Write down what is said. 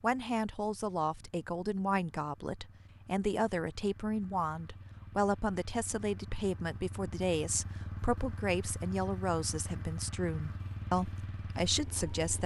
One hand holds aloft a golden wine goblet, and the other a tapering wand, while upon the tessellated pavement before the dais, purple grapes and yellow roses have been strewn. Well, I should suggest